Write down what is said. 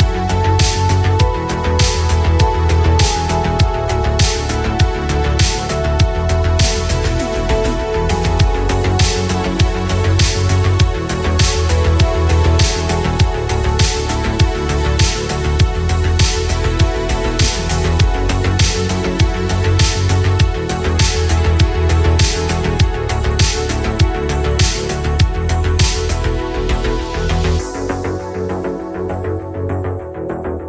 (no speech)